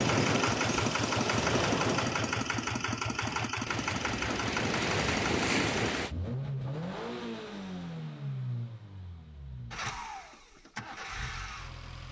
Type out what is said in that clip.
(no speech)